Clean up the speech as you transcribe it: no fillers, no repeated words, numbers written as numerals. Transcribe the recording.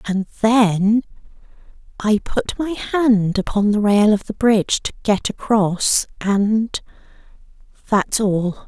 and then I put my hand upon the rail of the bridge to get across, and that's all.